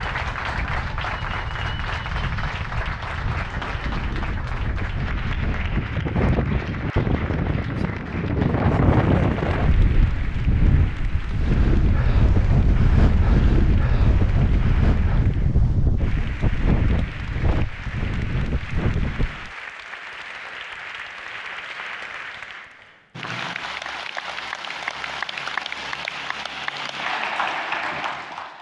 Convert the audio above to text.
(no speech)